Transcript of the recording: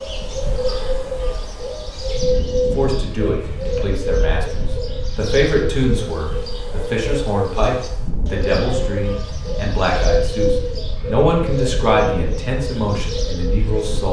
Forced to do it to please their masters. The favorite tunes were The Fisher's Hornpipe, The Devil's Dream, and Black-Eyed Susan. No one can describe the intense emotion in the Negro's soul